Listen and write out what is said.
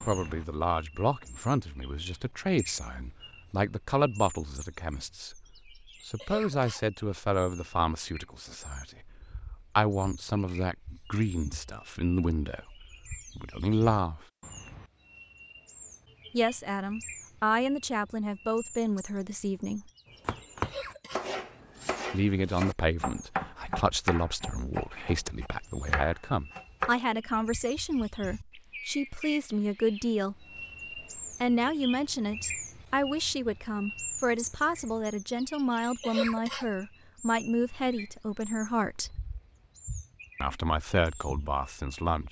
Probably the large block in front of me was just a trade sign, like the coloured bottles at a chemist's. Suppose I said to a fellow of the Pharmaceutical Society, "I want some of that green stuff in the window." He would only laugh. Yes, Adam. I and the chaplain have both been with her this evening. Leaving it on the pavement, I clutched the lobster and walked hastily back the way I had come. I had a conversation with her. She pleased me a good deal. And now you mention it, I wish she would come, for it is possible that a gentle, mild woman like her might move Hetty to open her heart. After my third cold bath since lunch,